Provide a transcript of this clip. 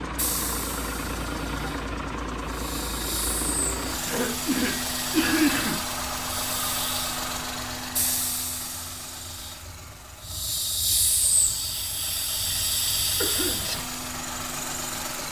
(no speech)